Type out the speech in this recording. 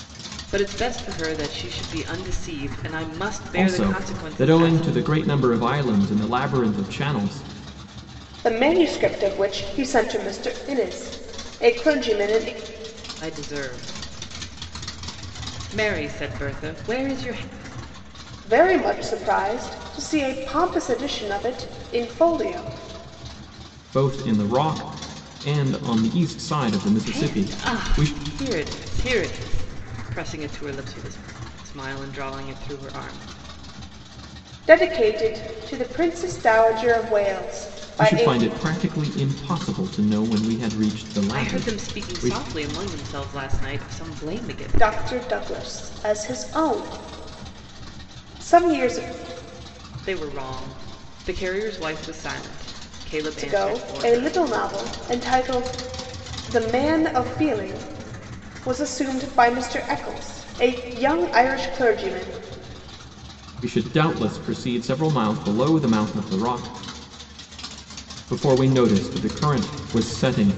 But it's best for her that she should be undeceived, and I must bear the consequences. That owing to the great number of islands and the labyrinth of channels, the manuscript of which he sent to Mr. Innes, a clergyman in... I deserve. Mary, said Bertha, where is your... Very much surprised to see a pompous edition of it in folio. Both in the rock and on the east side of the Mississippi. Here it is, here it is. Pressing it to her lips with a smile and drawing it through her arm. Dedicated to the Princess Dowager of Wales. We should find it practically impossible to know when we had reached the land. I heard them speaking softly among themselves last night of some blame against Dr. Douglas as his own. Some years ago. They were wrong. The carrier's wife was silent. Caleb answered for her. A little novel entitled The Man of Feeling was assumed by Mr. Eccles, a young Irish clergyman. We should doubtless proceed several miles below the mouth of the rock before we noticed that the current was setting